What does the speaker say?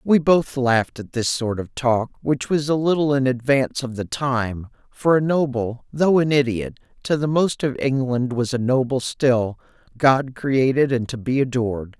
We both laughed at this sort of talk, which was a little in advance of the time, for a noble, though an idiot, to the most of England was a noble still, God created and to be adored.